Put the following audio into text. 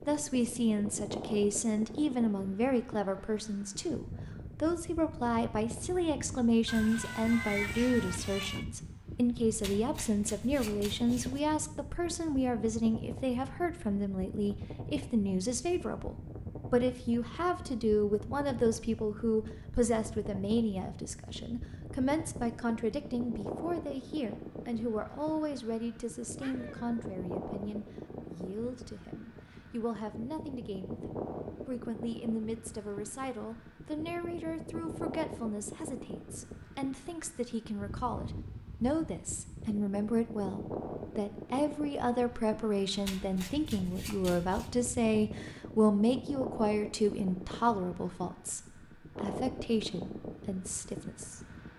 Thus we see in such a case, and even among very clever persons too, those who reply by silly exclamations and by rude assertions. In case of the absence of near relations, we ask the person we are visiting if they have heard from them lately, if the news is favorable. But if you have to do with one of those people who, possessed with a mania of discussion, commence by contradicting before they hear, and who are always ready to sustain the contrary opinion, yield to him. You will have nothing to gain with him. Frequently, in the midst of a recital, the narrator, through forgetfulness, hesitates, and thinks that he can recall it. Know this, and remember it well, that every other preparation than thinking what you are about to say will make you acquire two intolerable faults: affectation and stiffness.